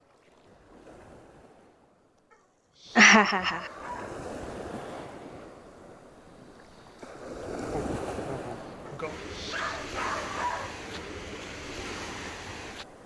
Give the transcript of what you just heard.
Go.